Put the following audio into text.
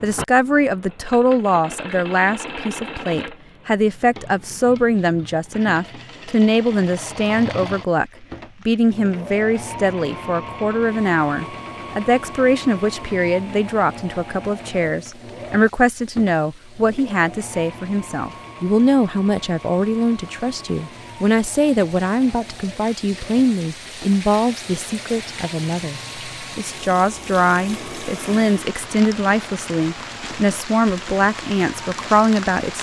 The discovery of the total loss of their last piece of plate had the effect of sobering them just enough to enable them to stand over Gluck, beating him very steadily for a quarter of an hour, at the expiration of which period they dropped into a couple of chairs and requested to know what he had to say for himself. You will know how much I have already learned to trust you when I say that what I am about to confide to you plainly involves the secret of another. Its jaws dry, its limbs extended lifelessly, and a swarm of black ants were crawling about its